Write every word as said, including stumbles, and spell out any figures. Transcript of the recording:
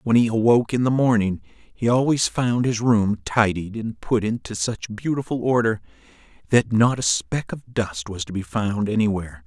When he awoke in the morning, he always found his room tidied and put into such beautiful order that not a speck of dust was to be found anywhere.